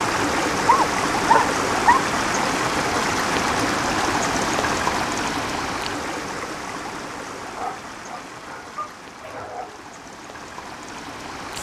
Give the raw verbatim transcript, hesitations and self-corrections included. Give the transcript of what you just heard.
(no speech)